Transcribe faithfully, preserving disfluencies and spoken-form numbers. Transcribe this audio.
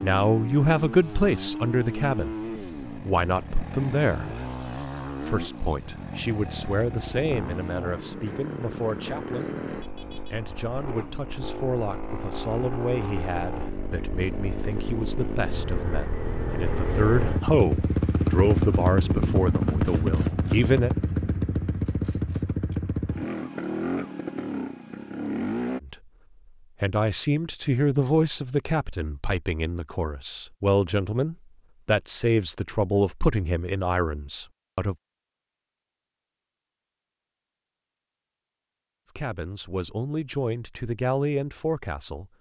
Now you have a good place under the cabin. Why not put them there? First point, she would swear the same in a manner of speaking before a chaplain, and John would touch his forelock with a solemn way he had that made me think he was the best of men. And at the third ho, drove the bars before them with a will. Even at and I seemed to hear the voice of the captain piping in the chorus. Well, gentlemen, that saves the trouble of putting him in irons. Out of cabins was only joined to the galley and forecastle